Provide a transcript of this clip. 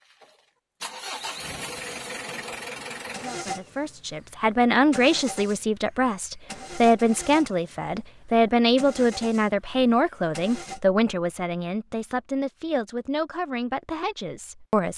The first ships had been ungraciously received at Brest. They had been scantily fed. They had been able to obtain neither pay nor clothing. Though winter was setting in, they slept in the fields with no covering but the hedges. Horace